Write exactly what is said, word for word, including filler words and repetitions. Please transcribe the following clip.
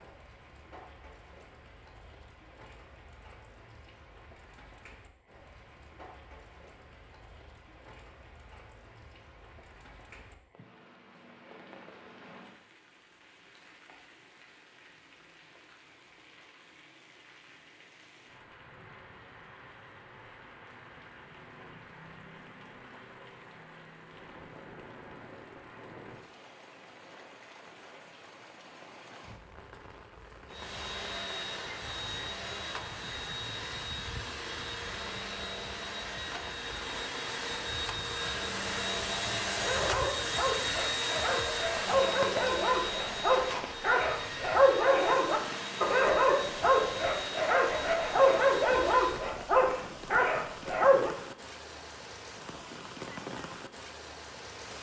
(no speech)